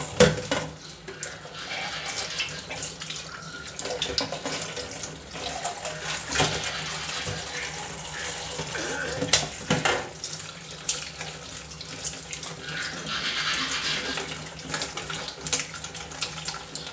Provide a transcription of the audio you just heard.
(no speech)